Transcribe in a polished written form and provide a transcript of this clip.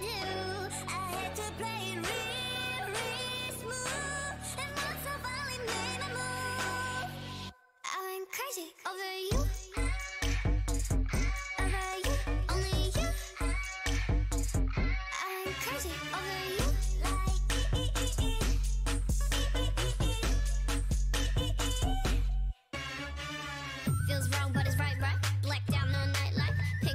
(no speech)